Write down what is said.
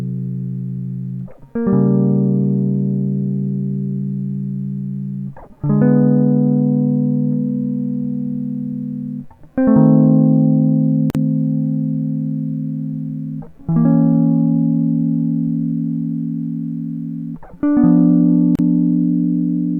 (no speech)